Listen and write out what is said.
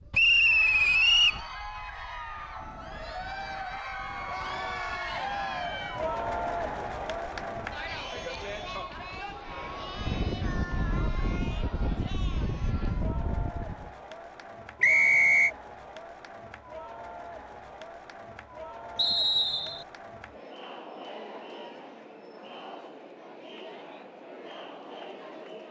(no speech)